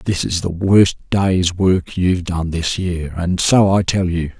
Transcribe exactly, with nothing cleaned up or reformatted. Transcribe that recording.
this is the worst day's work you've done this year. And so I tell you,